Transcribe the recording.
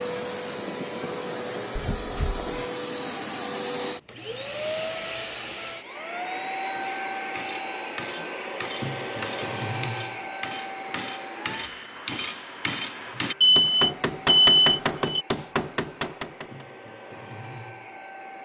(no speech)